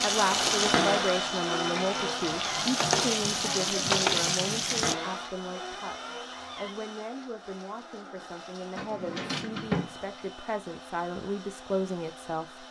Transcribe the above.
At last, there was a vibration among the multitude, each seeming to give his neighbor a momentary aspen-like touch, as when men who have been watching for something in the heavens see the expected presence silently disclosing itself.